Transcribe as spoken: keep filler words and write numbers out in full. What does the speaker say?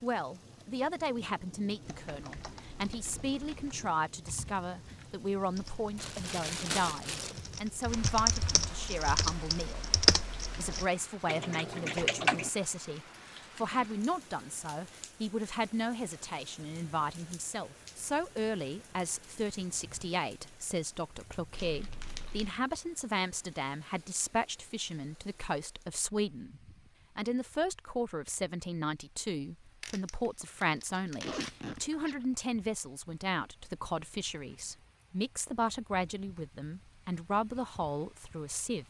Well, the other day we happened to meet the Colonel, and he speedily contrived to discover that we were on the point of going to die, and so invited him to share our humble meal. It was a graceful way of making a virtue of necessity, for had we not done so, he would have had no hesitation in inviting himself. So early as thirteen sixty-eight, says Doctor Cloquet, the inhabitants of Amsterdam had dispatched fishermen to the coast of Sweden, and in the first quarter of seventeen ninety-two, from the ports of France only, two hundred ten vessels went out to the cod fisheries. Mix the butter gradually with them, and rub the whole through a sieve.